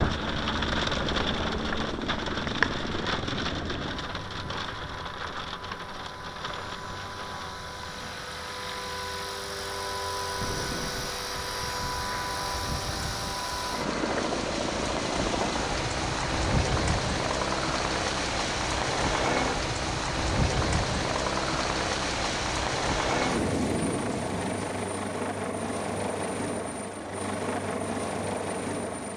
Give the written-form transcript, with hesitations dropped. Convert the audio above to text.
(no speech)